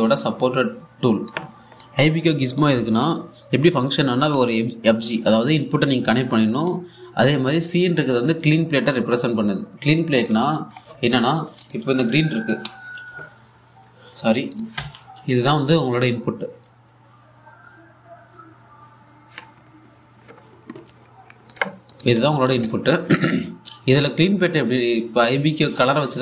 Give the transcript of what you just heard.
இதோட supported tool. Ibaco கிஸ்மோ எதுக்குன்னா எப்படி ஃபங்க்ஷன் ஆனால் ஒரு எஃப்ஜி, அதாவது இன்புட்டை நீங்கள் கனெக்ட் பண்ணிடணும். அதே மாதிரி சீன் இருக்கிறது வந்து க்ளீன் பிளேட்டை ரெப்ரசன்ட் பண்ணுது. க்ளீன் பிளேட்னா என்னென்னா, இப்போ இந்த க்ரீன் இருக்குது, இதுதான் வந்து உங்களோட இன்புட்டு. இதுதான் உங்களோட இன்புட்டு. இதில் க்ளீன் பிளேட் எப்படி இப்போ ஐபிகோ கலரை வச்சு